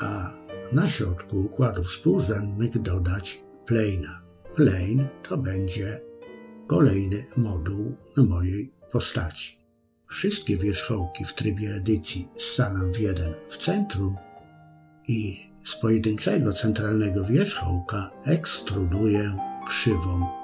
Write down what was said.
a na środku układów współrzędnych dodać plane'a. Plane to będzie kolejny moduł na mojej postaci. Wszystkie wierzchołki w trybie edycji scalam w jeden w centrum i z pojedynczego centralnego wierzchołka ekstruduję krzywą